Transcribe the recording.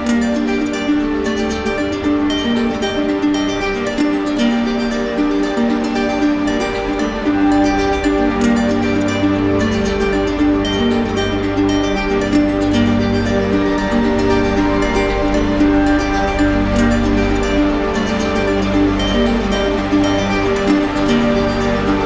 (no speech)